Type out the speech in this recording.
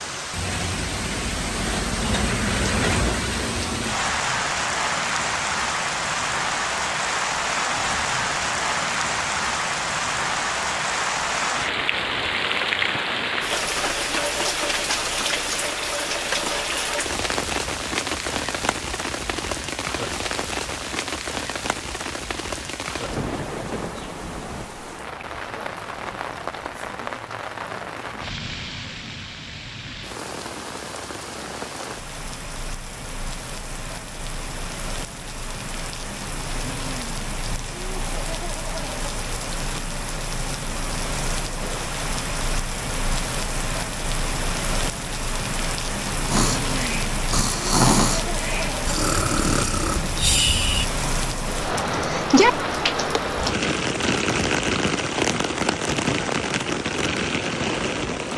(no speech)